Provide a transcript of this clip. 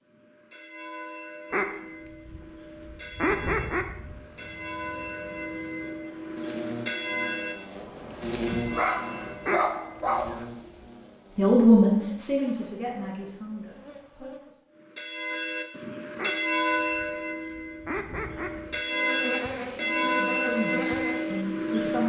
The old woman, seeming to forget Maggie's hunger, with some